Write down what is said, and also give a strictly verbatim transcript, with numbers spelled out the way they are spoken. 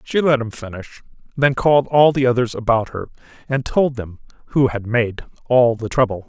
She let him finish, then called all the others about her, and told them who had made all the trouble.